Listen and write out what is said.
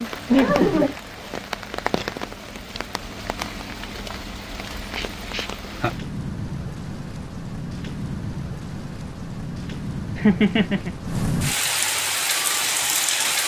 (no speech)